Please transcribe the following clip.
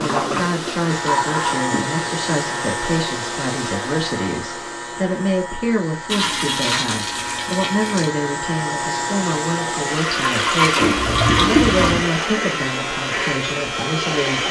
God tries their virtue and exercises their patience by these adversities, that it may appear what fortitude they have, and what memory they retain of his former wonderful works on occasion, and then they will not think of them upon occasion of the misery